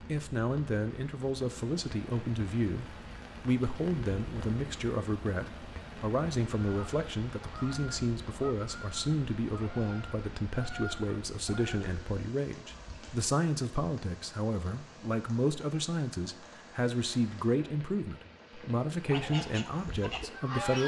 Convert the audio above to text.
If now and then intervals of felicity open to view, we behold them with a mixture of regret, arising from the reflection that the pleasing scenes before us are soon to be overwhelmed by the tempestuous waves of sedition and party rage. The science of politics, however, like most other sciences, has received great improvement. Modifications and objects of the Federal